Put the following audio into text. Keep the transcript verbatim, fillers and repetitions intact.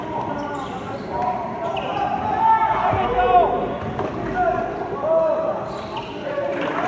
(no speech)